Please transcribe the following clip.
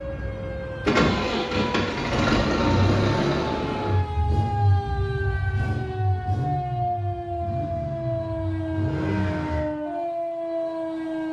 (no speech)